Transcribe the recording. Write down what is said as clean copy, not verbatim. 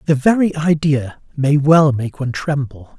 The very idea may well make one tremble.